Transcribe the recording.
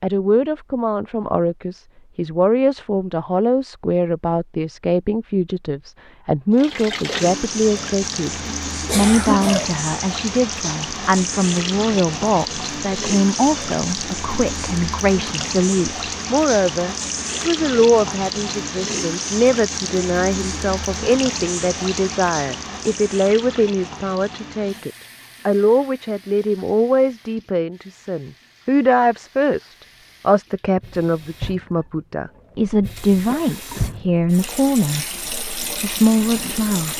At a word of command from Oricus, his warriors formed a hollow square about the escaping fugitives and moved off as rapidly as they could. Many bowed to her as she did so, and from the royal box there came also a quick and gracious salute. Moreover, it was a law of Hatton's existence never to deny himself of anything that he desired, if it lay within his power to take it, a law which had led him always deeper into sin. "Who dives first?" asked the captain of the chief Maputa. "Is a device here in the corner, a small wood flower.